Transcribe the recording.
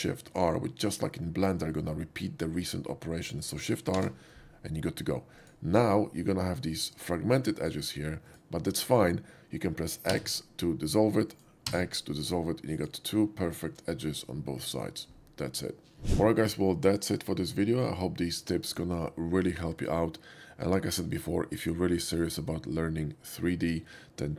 Shift R, with just like in Blender, gonna repeat the recent operation. So Shift R, and you're good to go. Now you're gonna have these fragmented edges here, but that's fine. You can press X to dissolve it, X to dissolve it, and you got 2 perfect edges on both sides. That's it. Alright guys, well that's it for this video. I hope these tips gonna really help you out. And like I said before, if you're really serious about learning 3D, then